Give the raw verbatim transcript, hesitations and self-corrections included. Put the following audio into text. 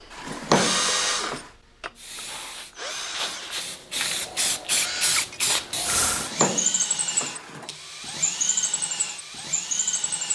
(no speech)